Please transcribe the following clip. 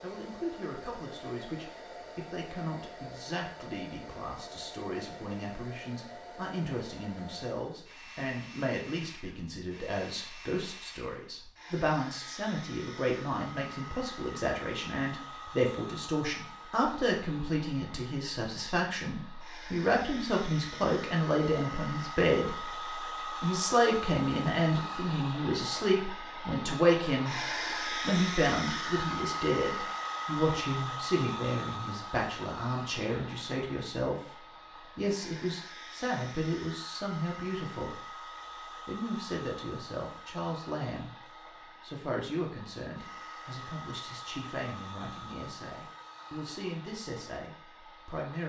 I will include here a couple of stories which, if they cannot exactly be classed as stories of warning apparitions, are interesting in themselves, and may at least be considered as ghost stories. The balanced sanity of a great mind makes impossible exaggeration, and therefore distortion. After completing it to his satisfaction, he wrapped himself in his cloak and lay down upon his bed. His slave came in, and, thinking he was asleep, went to wake him, when he found that he was dead. You watch him sitting there in his bachelor armchair, and you say to yourself, yes, it was sad, but it was somehow beautiful. When you have said that to yourself, Charles Lamb, so far as you are concerned, has accomplished his chief aim in writing the essay. You will see in this essay primarily